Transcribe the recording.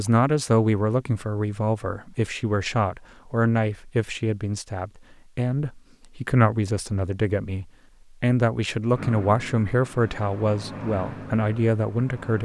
It was not as though we were looking for a revolver if she were shot, or a knife if she had been stabbed, and he could not resist another dig at me. And that we should look in a washroom here for a towel was, well, an idea that wouldn't occur to